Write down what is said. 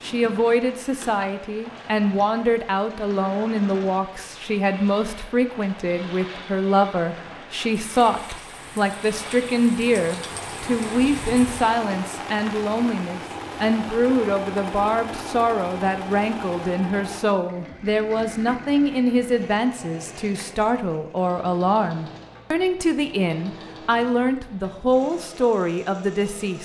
She avoided society and wandered out alone in the walks she had most frequented with her lover. She sought, like the stricken deer, to weep in silence and loneliness, and brood over the barbed sorrow that rankled in her soul. There was nothing in his advances to startle or alarm. Turning to the inn, I learnt the whole story of the deceased.